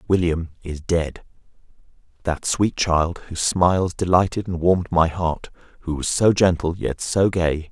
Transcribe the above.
William is dead. That sweet child, whose smiles delighted and warmed my heart, who was so gentle yet so gay,